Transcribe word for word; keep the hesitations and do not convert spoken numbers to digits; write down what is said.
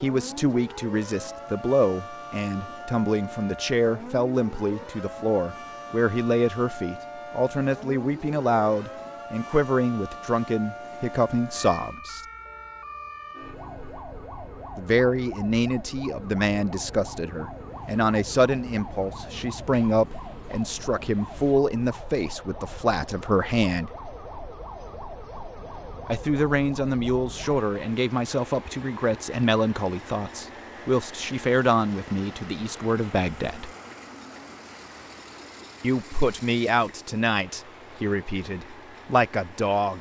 He was too weak to resist the blow, and, tumbling from the chair, fell limply to the floor, where he lay at her feet, alternately weeping aloud and quivering with drunken, hiccuping sobs. The very inanity of the man disgusted her, and on a sudden impulse she sprang up and struck him full in the face with the flat of her hand. I threw the reins on the mule's shoulder and gave myself up to regrets and melancholy thoughts, whilst she fared on with me to the eastward of Baghdad. "You put me out tonight," he repeated, "like a dog.